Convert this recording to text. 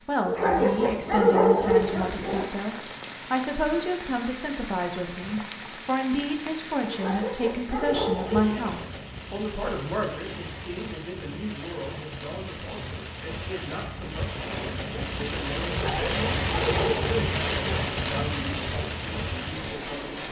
"Well," said he, extending his hand to Monte Cristo, "I suppose you have come to sympathize with me, for indeed misfortune has taken possession of my house." On the part of Margaret, it seemed as if a new world had dawned upon her, and she had not so much